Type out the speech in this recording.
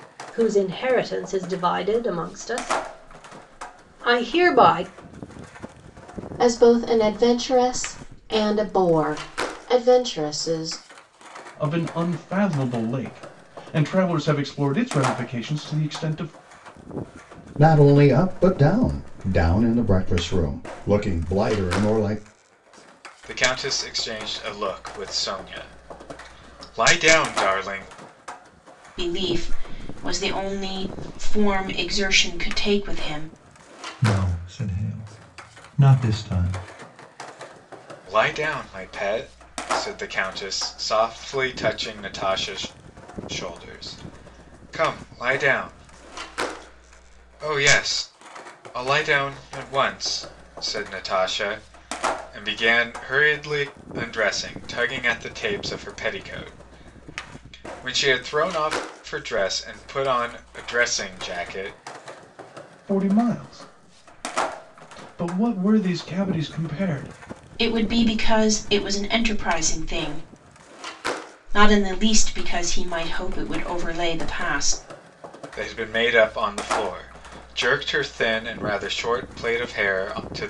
whose inheritance is divided amongst us, I hereby, as both an adventuress and a bore, adventuresses of an unfathomable lake, and travelers have explored its ramifications to the extent of not only up, but down in the breakfast room, looking blighter and more like... The Countess exchanged a look with Sonia. Lie down, darling. Belief was the only form exertion could take with him. No, said Hale. Not this time. Lie down, my pet, said the Countess, softly touching Natasha's shoulders. Come, lie down. Oh yes, I'll lie down at once, said Natasha, and began hurriedly undressing, tugging at the tapes of her petticoat. When she had thrown off her dress and put on a dressing jacket... 40 miles. But what were these cavities compared? It would be because it was an enterprising thing. Not in the least because he might hope it would overlay the past. That had been made up on the floor, jerked her thin and rather short plait of hair to